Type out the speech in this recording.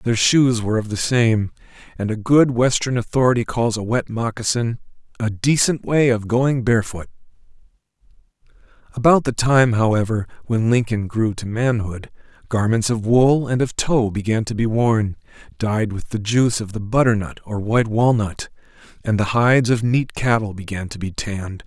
Their shoes were of the same, and a good Western authority calls a wet moccasin a decent way of going barefoot. About the time, however, when Lincoln grew to manhood, garments of wool and of tow began to be worn, dyed with the juice of the butternut or white walnut, and the hides of neat cattle began to be tanned,